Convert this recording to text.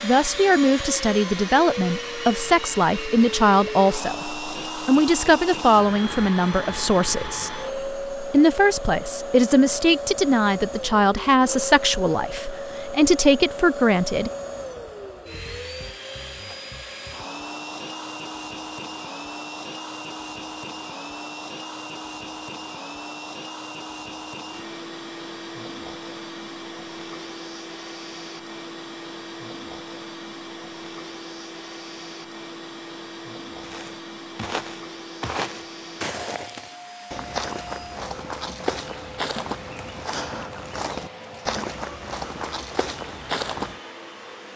Thus we are moved to study the development of sex life in the child also, and we discover the following from a number of sources. In the first place, it is a mistake to deny that the child has a sexual life, and to take it for granted